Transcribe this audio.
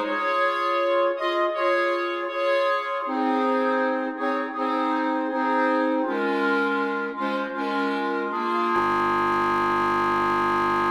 (no speech)